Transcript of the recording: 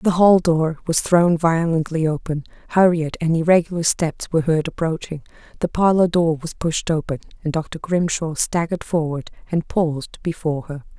The hall door was thrown violently open. Hurried and irregular steps were heard approaching. The parlour door was pushed open, and Dr. Grimshaw staggered forward and paused before her.